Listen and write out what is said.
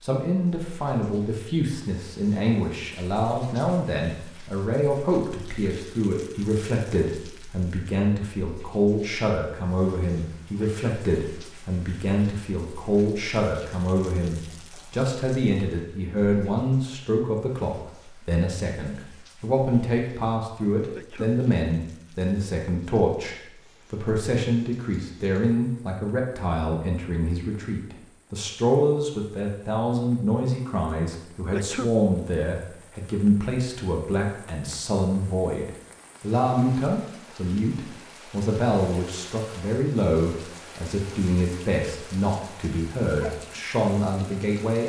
Some indefinable diffuseness in anguish allowed now and then a ray of hope to pierce through it. He reflected and began to feel a cold shudder come over him. He reflected and began to feel a cold shudder come over him. Just as he entered it, he heard one stroke of the clock, then a second. The wapentake passed through it, then the men, then the second torch. The procession decreased therein like a reptile entering his retreat. The strollers with their 1,000 noisy cries who had swarmed there had given place to a black and sullen void. La muta, the mute, was a bell which struck very low, as if doing its best not to be heard, shone under the gateway